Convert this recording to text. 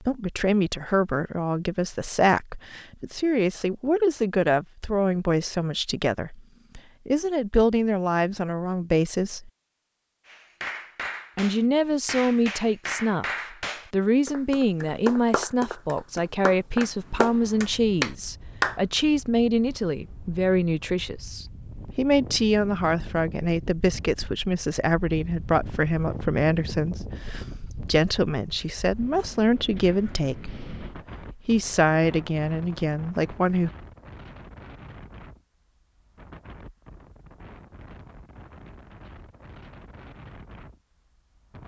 Don't betray me to Herbert, or I'll give us the sack. But seriously, what is the good of throwing boys so much together? Isn't it building their lives on a wrong basis? And you never saw me take snuff. The reason being that in my snuff box I carry a piece of Parmesan cheese, a cheese made in Italy, very nutritious. He made tea on the hearthrug and ate the biscuits which Mrs. Aberdeen had brought for him up from Anderson's. Gentlemen, she said, must learn to give and take. He sighed again and again, like one who